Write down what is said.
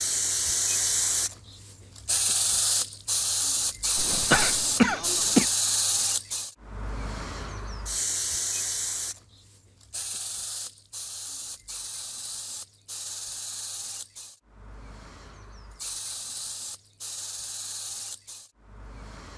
(no speech)